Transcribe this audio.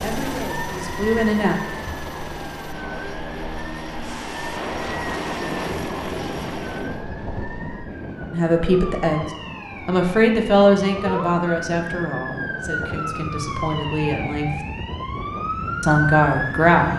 Every day is blue and enough. Have a peep at the eggs. I'm afraid the fellows ain't gonna bother us after all, said Coonskin disappointedly at length. Some guard growled.